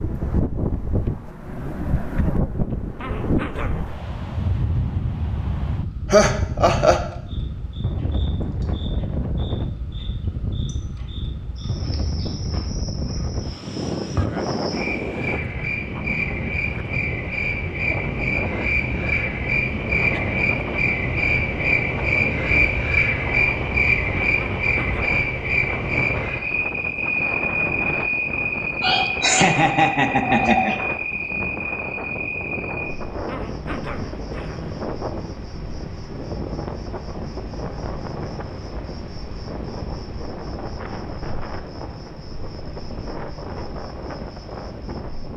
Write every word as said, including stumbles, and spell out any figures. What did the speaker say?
(no speech)